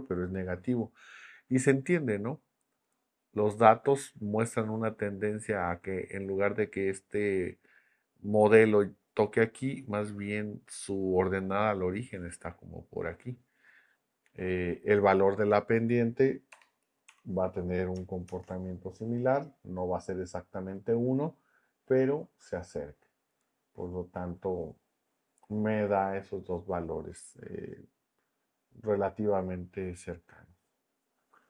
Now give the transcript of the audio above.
pero es negativo. Y se entiende, ¿no? Los datos muestran una tendencia a que en lugar de que este modelo toque aquí, más bien su ordenada al origen está como por aquí. El valor de la pendiente va a tener un comportamiento similar, no va a ser exactamente 1, pero se acerca. Por lo tanto, me da esos dos valores relativamente cercanos.